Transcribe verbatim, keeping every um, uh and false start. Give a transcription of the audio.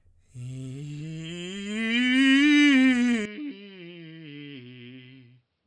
(no speech)